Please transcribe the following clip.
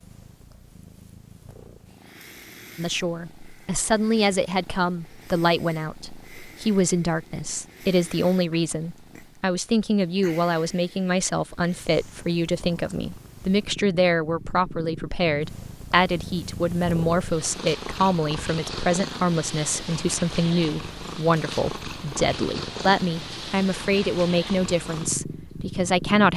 The shore. As suddenly as it had come, the light went out. He was in darkness. It is the only reason. I was thinking of you while I was making myself unfit for you to think of me. The mixture there were properly prepared. Added heat would metamorphose it calmly from its present harmlessness into something new, wonderful, deadly. Let me. I am afraid it will make no difference, because I cannot